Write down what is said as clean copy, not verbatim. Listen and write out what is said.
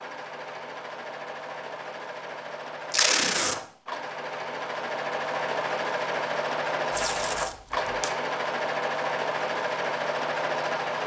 (no speech)